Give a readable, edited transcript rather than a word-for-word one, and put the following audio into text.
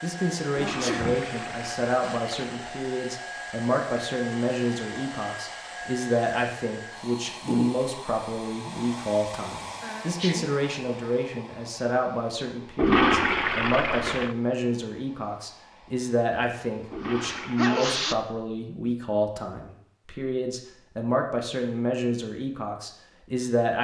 This consideration of duration, as set out by certain periods and marked by certain measures or epochs, is that, I think, which most properly we call time. This consideration of duration, as set out by certain periods and marked by certain measures or epochs, is that, I think, which most properly we call time. Periods and marked by certain measures or epochs, is that,